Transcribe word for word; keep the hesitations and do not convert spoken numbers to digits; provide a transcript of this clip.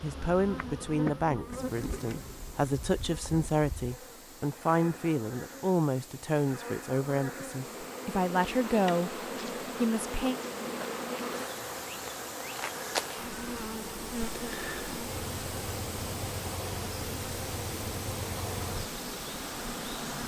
His poem Between the Banks, for instance, has a touch of sincerity and fine feeling that almost atones for its overemphasis. If I let her go, he must pay...